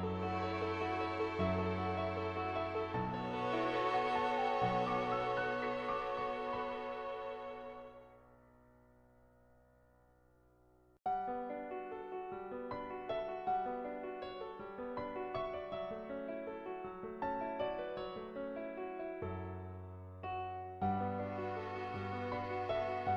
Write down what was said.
(no speech)